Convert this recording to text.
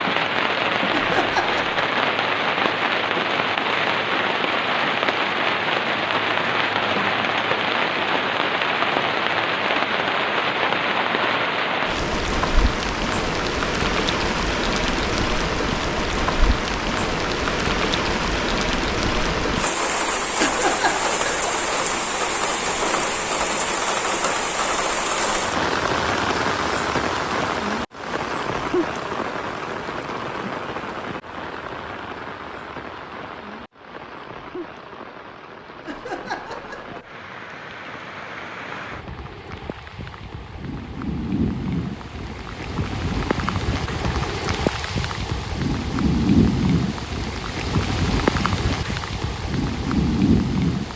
(no speech)